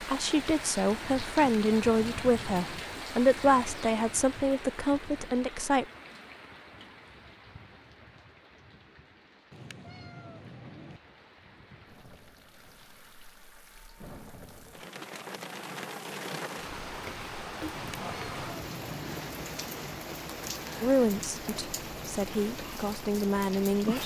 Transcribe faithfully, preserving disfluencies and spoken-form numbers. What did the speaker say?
As she did so, her friend enjoyed it with her, and at last they had something of the comfort and excitement. Ruins, said he, accosting the man in English.